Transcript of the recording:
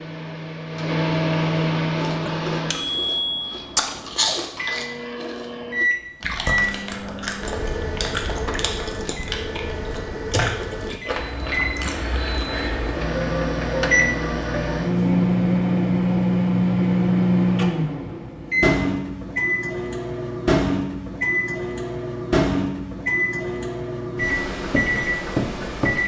(no speech)